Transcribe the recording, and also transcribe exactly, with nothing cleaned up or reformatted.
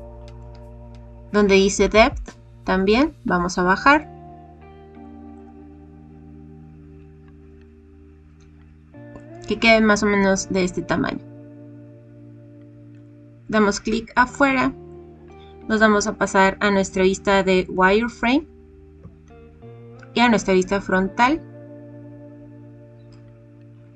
Donde dice Depth también vamos a bajar. Que queden más o menos de este tamaño. Damos clic afuera. Nos vamos a pasar a nuestra vista de wireframe y a nuestra vista frontal.